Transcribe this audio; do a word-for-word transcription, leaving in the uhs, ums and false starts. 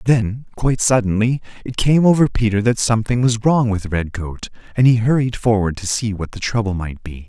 Then, quite suddenly, it came over Peter that something was wrong with Redcoat, and he hurried forward to see what the trouble might be.